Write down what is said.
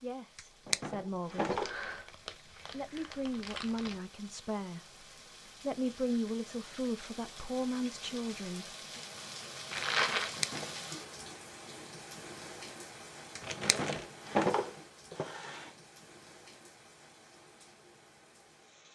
Yes, said Margaret. Let me bring you what money I can spare. Let me bring you a little food for that poor man's children.